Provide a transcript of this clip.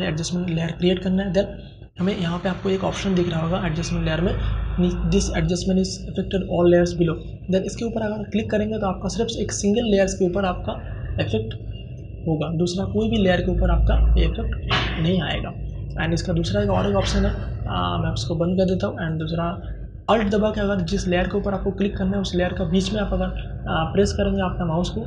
Adjustment layer create करना है। Then हमें यहाँ पे आपको एक ऑप्शन दिख रहा होगा एडजस्टमेंट लेयर में, this adjustment is affected all layers below. Then इसके ऊपर अगर क्लिक करेंगे तो आपका सिर्फ एक सिंगल लेयर्स के ऊपर आपका इफेक्ट होगा, दूसरा कोई भी लेयर के ऊपर आपका इफेक्ट नहीं आएगा। एंड इसका दूसरा एक और एक ऑप्शन है, मैं इसको बंद कर देता हूँ। एंड दूसरा अल्ट दबा के अगर जिस लेयर के ऊपर आपको क्लिक करना है उस लेयर का बीच में आप अगर प्रेस करेंगे आपका माउस को